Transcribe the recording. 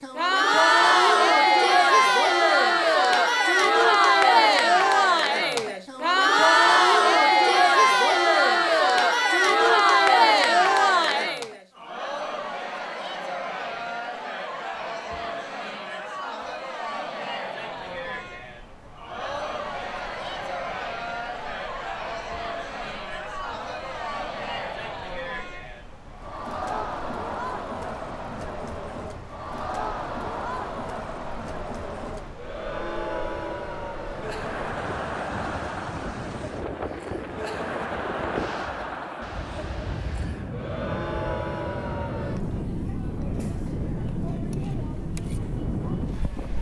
(no speech)